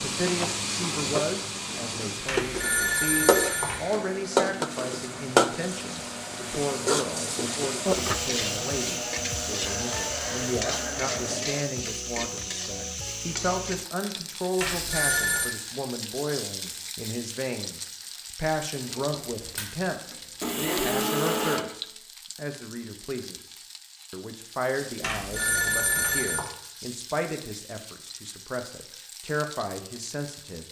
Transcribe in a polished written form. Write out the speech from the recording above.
The fittingest deceiver was, as notorious as proceeds, already sacrificing his intention before a girl, before a lady, and yet, notwithstanding this want of respect, he felt this uncontrollable passion for this woman boiling in his veins, passion drunk with contempt, passion or thirst, as the reader pleases, which fired the eyes of the musketeer, in spite of his efforts to suppress it, terrified his sensitive